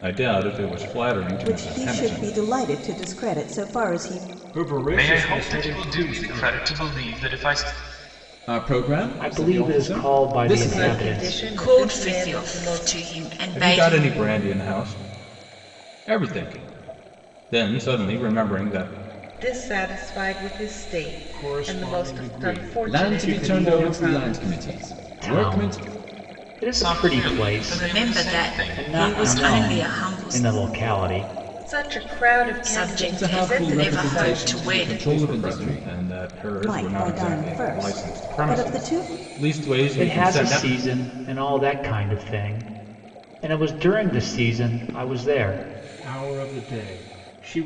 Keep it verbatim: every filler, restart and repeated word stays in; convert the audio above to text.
I doubt if it was flattering to Missus Henderson. Which he should be delighted to discredit so far as he... May I hope that you will do me the credit to believe that if I... Our program? I believe it is called by the inhabitants. Called Frithiof to him and made... Have you got any brandy in the house? Everything. Then, suddenly remembering that... Dissatisfied with his state, and the most unfortunate... Land to be turned over to the land committees. Workmen... It is a pretty place. Remember that he was only a humble... In the locality. Such a crowd of subjects never hoped to win. Control of industry, and that hers were not exactly licensed premises. But of the two... Leastways, it has a season, and all that kind of thing. And it was during the season I was there. Hour of the day.